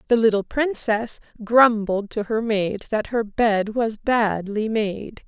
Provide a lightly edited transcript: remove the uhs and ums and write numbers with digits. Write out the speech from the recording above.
The little princess grumbled to her maid that her bed was badly made.